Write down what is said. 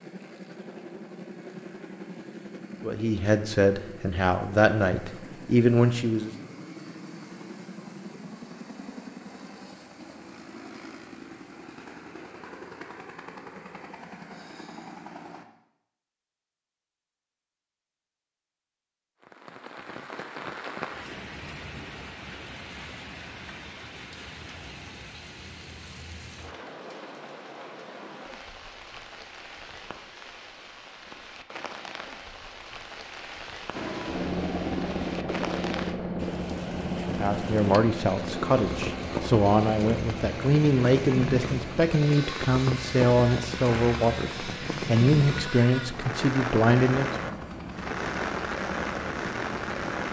what he had said, and how, that night, even when she was near Marty South's cottage. So on I went with that gleaming lake in the distance beckoning me to come and sail on its silver waters. And inexperience, conceited, blind, and